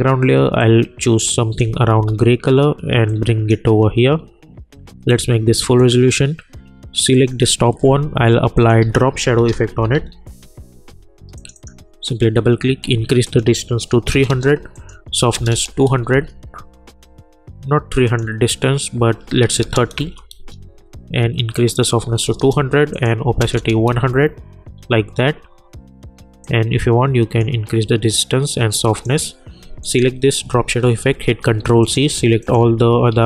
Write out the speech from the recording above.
background layer, I'll choose something around gray color and bring it over here. Let's make this full resolution. Select this top one. I'll apply drop shadow effect on it. Simply double click, increase the distance to 300, softness 200, not 300 distance but let's say 30, and increase the softness to 200 and opacity 100, like that. And if you want, you can increase the distance and softness. Select this drop shadow effect, hit Ctrl+C, select all the other